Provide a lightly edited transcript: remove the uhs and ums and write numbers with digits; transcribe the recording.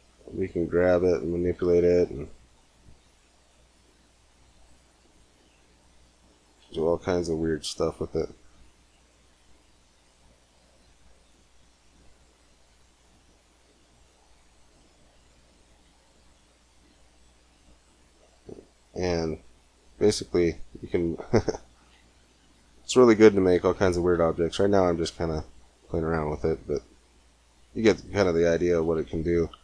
we can grab it and manipulate it and do all kinds of weird stuff with it. And basically you can it's really good to make all kinds of weird objects. Right now I'm just kind of playing around with it, but you get kind of the idea of what it can do.